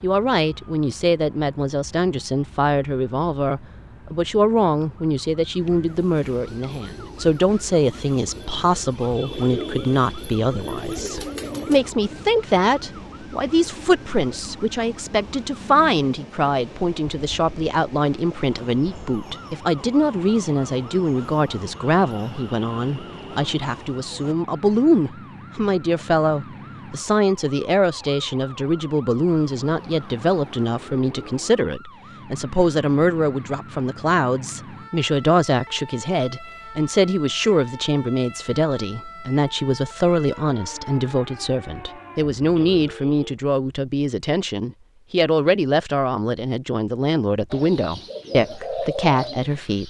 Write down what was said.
You are right when you say that Mademoiselle Stangerson fired her revolver, but you are wrong when you say that she wounded the murderer in the hand. So don't say a thing is possible when it could not be otherwise. Makes me think that. Why, these footprints, which I expected to find, he cried, pointing to the sharply outlined imprint of a neat boot. If I did not reason as I do in regard to this gravel, he went on, I should have to assume a balloon. My dear fellow, the science of the aerostation of dirigible balloons is not yet developed enough for me to consider it, and suppose that a murderer would drop from the clouds. Monsieur Darzac shook his head and said he was sure of the chambermaid's fidelity, and that she was a thoroughly honest and devoted servant. There was no need for me to draw Rouletabille's attention. He had already left our omelette and had joined the landlord at the window. Dick, the cat at her feet,